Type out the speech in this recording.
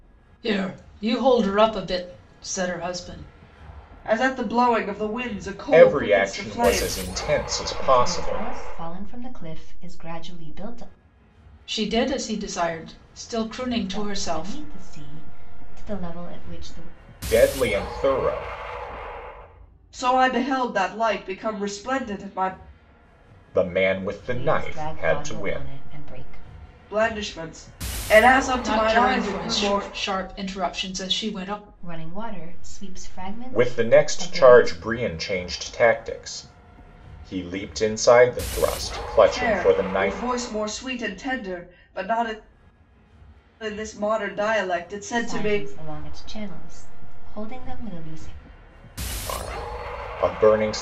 "Here, you hold her up a bit," said her husband. As at the blowing of the winds a coal Every action was as intense as possible. The dwarf, fallen from the cliff, is gradually built up. She did as he desired, still crooning to herself. Beneath the sea, to the level at which the... Deadly and thorough. So I beheld that light become resplendent at my... The man with the knife had to win. And break. Blandishments. And as up to my eyes for his sharp interruptions as she went up. Running water sweeps fragments. With the next charge, Brian changed tactics. He leaped inside the thrust, clutching for the knife. With voice more sweet and tender, but not in this modern dialect, it said to me, along its channels, holding them with a loose... A burning